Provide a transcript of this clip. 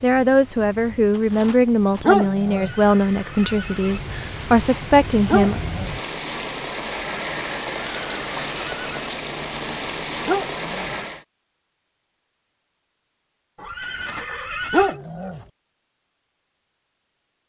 There are those, however, who, remembering the multimillionaire's well-known eccentricities, are suspecting him